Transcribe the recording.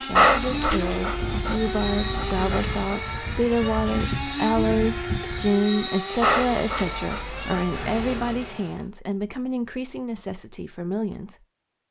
Adjectives: rhubarb, Dauber sauce, bitter waters, aloe, gin, etc., etc., are in everybody's hands and become an increasing necessity for millions.